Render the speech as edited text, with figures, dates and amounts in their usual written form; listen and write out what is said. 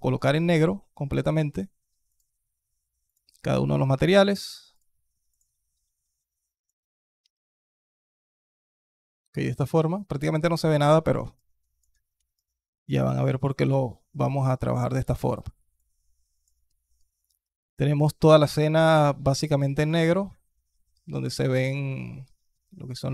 colocar en negro completamente cada uno de los materiales. Ok, de esta forma. Prácticamente no se ve nada, pero ya van a ver por qué lo vamos a trabajar de esta forma. Tenemos toda la escena básicamente en negro, donde se ven lo que son